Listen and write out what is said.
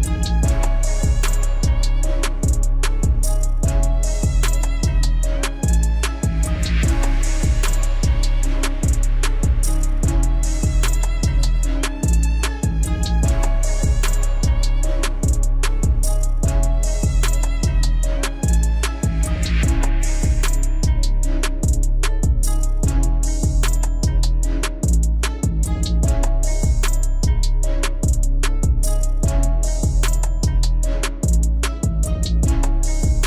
(no speech)